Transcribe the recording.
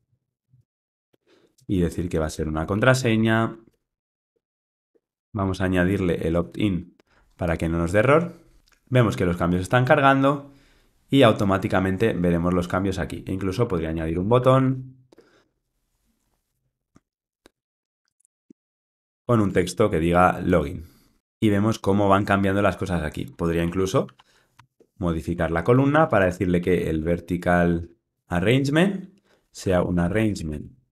y decir que va a ser una contraseña. Vamos a añadirle el opt-in para que no nos dé error. Vemos que los cambios están cargando y automáticamente veremos los cambios aquí. E incluso podría añadir un botón con un texto que diga login. Y vemos cómo van cambiando las cosas aquí. Podría incluso modificar la columna para decirle que el vertical arrangement sea un arrangement